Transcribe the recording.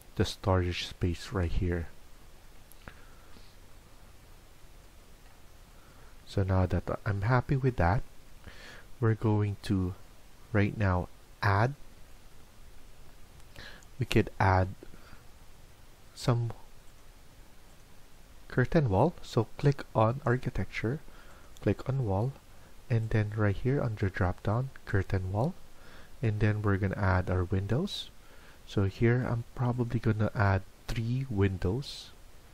the storage space right here. So now that I'm happy with that, we're going to right now add. We could add some curtain wall. So click on architecture, click on wall, and then right here under drop down, curtain wall, and then we're gonna add our windows. So here I'm probably gonna add 3 windows